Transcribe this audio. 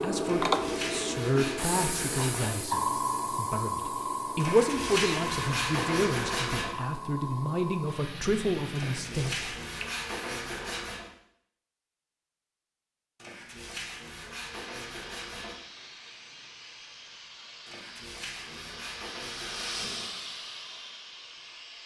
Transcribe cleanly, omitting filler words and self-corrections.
As for Sir Patrick O'Ransom, Baron, it wasn't for the likes of his revealers to be after the minding of a trifle of a mistake.